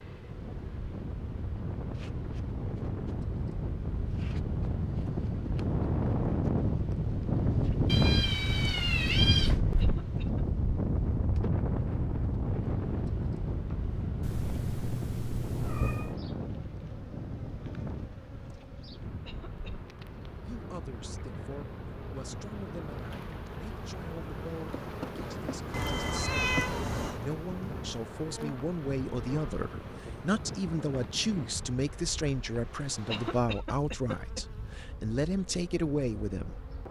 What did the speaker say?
Others, therefore, who are stronger than I, make trial of the bone against this cause. No one shall force me one way or the other, not even though I choose to make the stranger a present of the bow outright, and let him take it away with him.